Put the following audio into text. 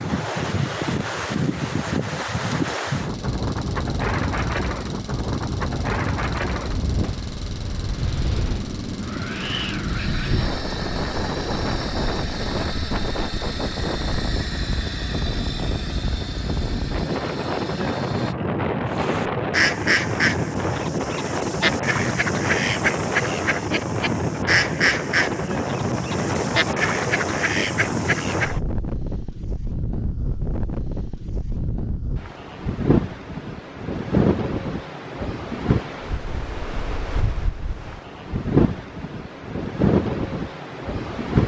(no speech)